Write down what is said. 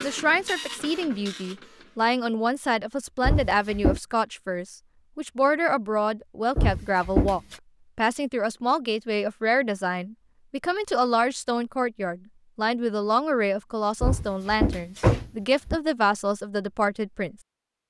The shrines are of exceeding beauty, lying on one side of a splendid avenue of Scotch firs, which border a broad, well-kept gravel walk. Passing through a small gateway of rare design, we come into a large stone courtyard, lined with a long array of colossal stone lanterns, the gift of the vassals of the departed prince.